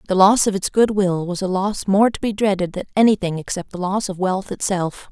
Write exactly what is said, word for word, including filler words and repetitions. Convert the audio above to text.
The loss of its goodwill was a loss more to be dreaded than anything except the loss of wealth itself.